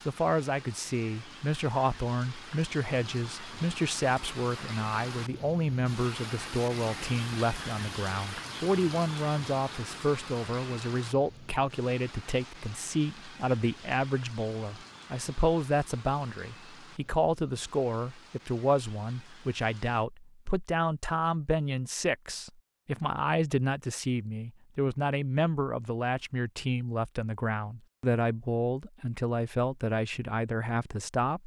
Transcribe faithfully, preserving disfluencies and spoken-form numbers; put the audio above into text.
So far as I could see, Mister Hawthorne, Mister Hedges, Mister Sapsworth, and I were the only members of the Storwell team left on the ground. forty-one runs off his first over was a result calculated to take the conceit out of the average bowler. I suppose that's a boundary. He called to the scorer, if there was one, which I doubt, put down Tom Benyon six. If my eyes did not deceive me, there was not a member of the Latchmere team left on the ground. That I bowled until I felt that I should either have to stop